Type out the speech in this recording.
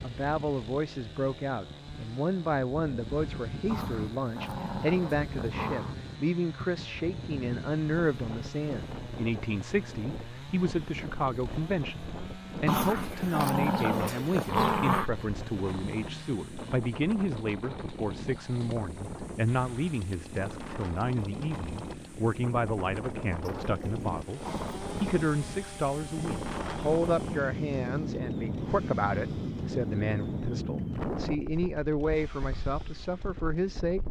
A babble of voices broke out, and one by one the boats were hastily launched, heading back to the ship, leaving Chris shaking and unnerved on the sand. In 1860, he was at the Chicago Convention and helped to nominate Abraham Lincoln in preference to William H. Seward. By beginning his labor before 6 in the morning and not leaving his desk till 9 in the evening, working by the light of a candle stuck in a bottle, he could earn $6 a week. "Hold up your hands and be quick about it," said the man with the pistol. "See any other way for myself to suffer for his sake?"